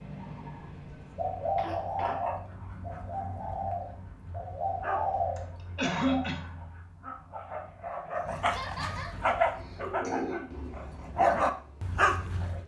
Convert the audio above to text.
(no speech)